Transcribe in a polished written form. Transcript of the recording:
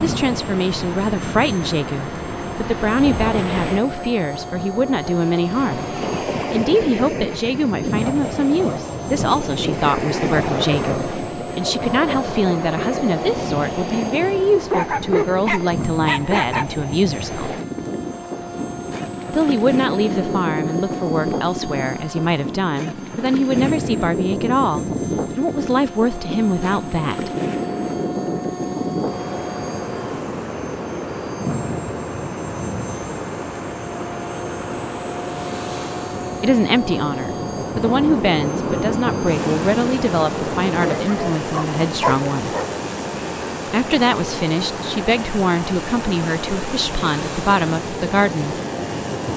This transformation rather frightened Jegu, but the brownie bade him have no fears, for he would not do him any harm. Indeed, he hoped that Jegu might find him of some use. This also she thought was the work of Jegu, and she could not help feeling that a husband of this sort would be very useful to a girl who liked to lie in bed and to amuse herself. Still, he would not leave the farm and look for work elsewhere, as he might have done, for then he would never see Barbaik at all, and what was life worth to him without that? It is an empty honor, for the one who bends but does not break will readily develop the fine art of influencing the headstrong one. After that was finished, she begged Houarn to accompany her to a fish pond at the bottom of the garden.